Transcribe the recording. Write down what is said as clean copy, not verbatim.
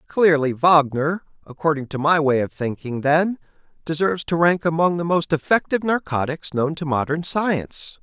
Clearly Wagner, according to my way of thinking then, deserves to rank among the most effective narcotics known to modern science.